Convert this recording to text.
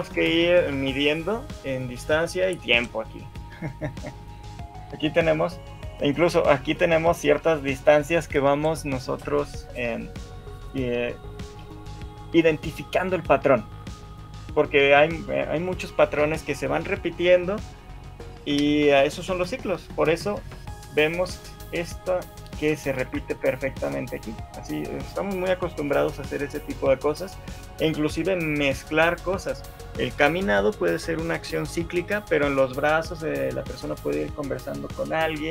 que ir midiendo en distancia y tiempo aquí. Aquí tenemos, incluso aquí tenemos ciertas distancias que vamos nosotros identificando el patrón. Porque hay muchos patrones que se van repitiendo y esos son los ciclos. Por eso vemos esto que se repite perfectamente aquí. Así estamos muy acostumbrados a hacer ese tipo de cosas e inclusive mezclar cosas. El caminado puede ser una acción cíclica, pero en los brazos la persona puede ir conversando con alguien.